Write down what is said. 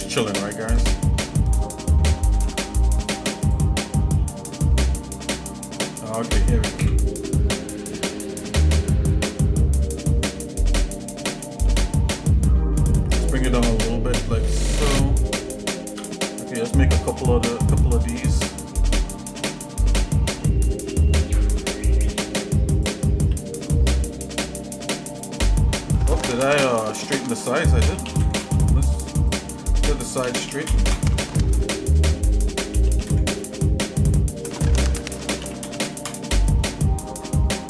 Chilling, right, guys? Okay, here we go. Let's bring it down a little bit, like so. Okay, let's make a couple of these. Oh, did I straighten the sides? I did. Let's get the sides straight.